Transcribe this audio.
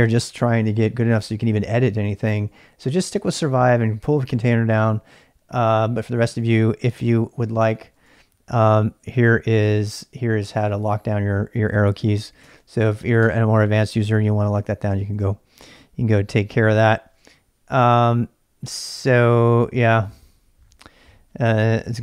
They're just trying to get good enough so you can even edit anything. So just stick with survive and pull the container down. But for the rest of you, if you would like, here is how to lock down your arrow keys. So if you're a more advanced user and you want to lock that down, you can go take care of that. So yeah, it's